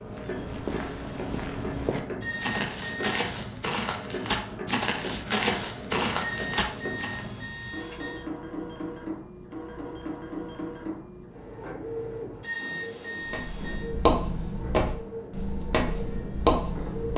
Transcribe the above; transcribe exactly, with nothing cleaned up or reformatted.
(no speech)